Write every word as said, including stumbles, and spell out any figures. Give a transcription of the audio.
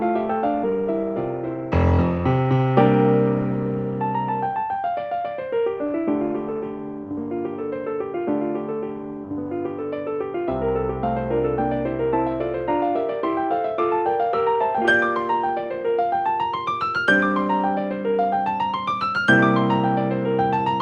(no speech)